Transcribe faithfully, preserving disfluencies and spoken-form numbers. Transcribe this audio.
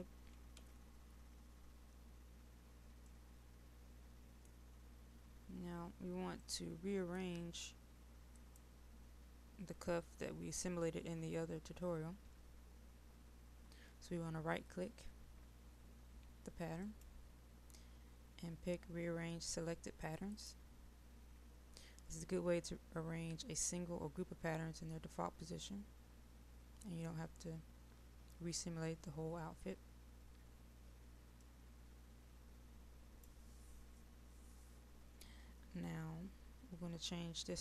Now we want to rearrange the cuff that we simulated in the other tutorial. So we want to right click the pattern and pick rearrange selected patterns. This is a good way to arrange a single or group of patterns in their default position, and you don't have to resimulate the whole outfit. Now we're going to change this